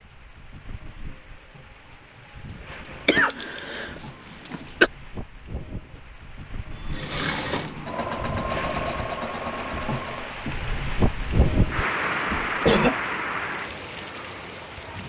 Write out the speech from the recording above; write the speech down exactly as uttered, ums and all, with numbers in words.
(no speech)